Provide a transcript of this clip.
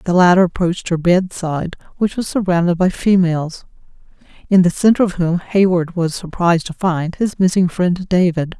The latter approached her bedside, which was surrounded by females, in the center of whom Hayward was surprised to find his missing friend David.